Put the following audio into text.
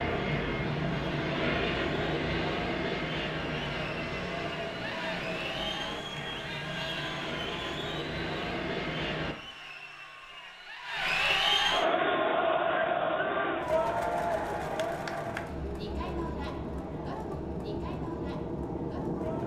(no speech)